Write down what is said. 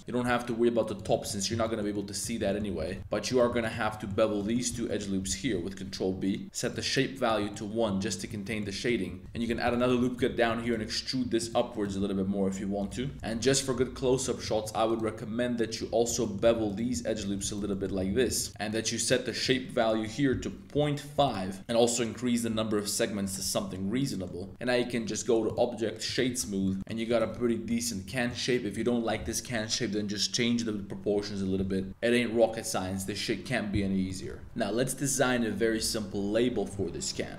You don't have to worry about the top since you're not going to be able to see that anyway. But you are going to have to bevel these two edge loops here with Control B. Set the shape value to 1 just to contain the shading. And you can add another loop cut down here and extrude this upwards a little bit more if you want to. And just for good close-up shots, I would recommend that you also bevel these edge loops a little bit like this. And that you set the shape value here to 0.5 and also increase the number of segments to something reasonable. And now you can just go to Object, Shade Smooth, and you got a pretty decent can shape. If you don't like this can shape, then just change the proportions a little bit. It ain't rocket science. This shit can't be any easier. Now let's design a very simple label for this can.